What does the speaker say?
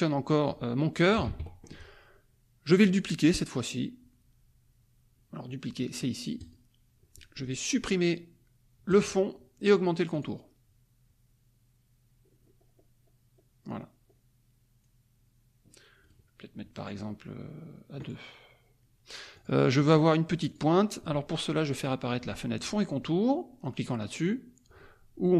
encore mon cœur. Je vais le dupliquer cette fois-ci. Alors dupliquer, c'est ici. Je vais supprimer le fond et augmenter le contour. Voilà. Peut-être mettre par exemple à 2. Je veux avoir une petite pointe. Alors pour cela, je vais faire apparaître la fenêtre fond et contour en cliquant là-dessus. Ou